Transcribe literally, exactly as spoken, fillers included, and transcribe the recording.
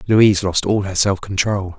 Louise lost all her self-control.